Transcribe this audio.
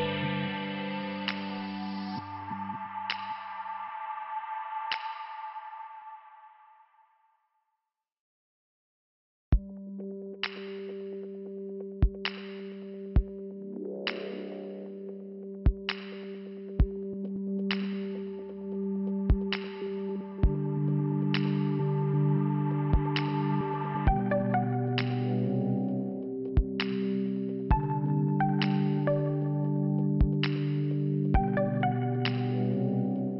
(no speech)